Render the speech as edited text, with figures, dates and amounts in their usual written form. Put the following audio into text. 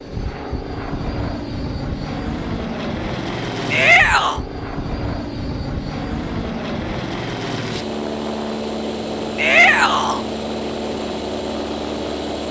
Neil! Neil!